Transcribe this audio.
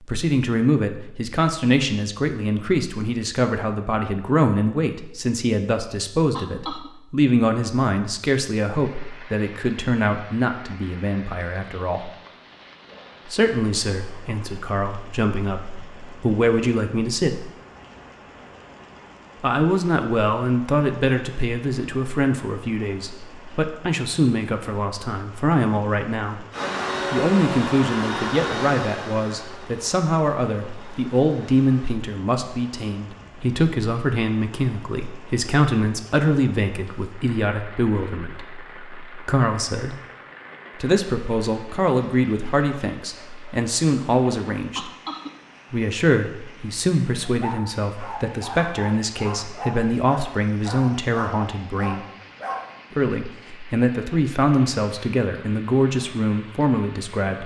Proceeding to remove it, his consternation has greatly increased when he discovered how the body had grown in weight since he had thus disposed of it, leaving on his mind scarcely a hope that it could turn out not to be a vampire after all. "Certainly, sir," answered Carl, jumping up. "Where would you like me to sit?" "I was not well, and thought it better to pay a visit to a friend for a few days. But I shall soon make up for lost time, for I am all right now." The only conclusion they could yet arrive at was that somehow or other the old demon painter must be tamed. He took his offered hand mechanically, his countenance utterly vacant with idiotic bewilderment. Carl said. To this proposal Carl agreed with hearty thanks, and soon all was arranged. Reassured, he soon persuaded himself that the spectre in this case had been the offspring of his own terror-haunted brain. Early, and that the three found themselves together in the gorgeous room formerly described